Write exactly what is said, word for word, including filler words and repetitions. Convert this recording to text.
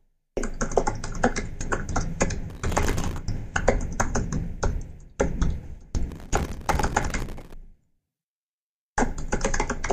(no speech)